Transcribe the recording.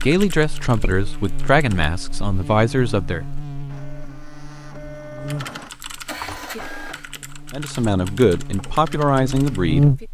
gaily dressed trumpeters with dragon masks on the visors of their tremendous amount of good in popularizing the breed.